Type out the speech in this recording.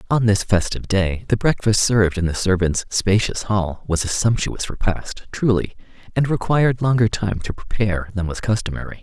On this festive day, the breakfast served in the servants' spacious hall was a sumptuous repast, truly, and required longer time to prepare than was customary.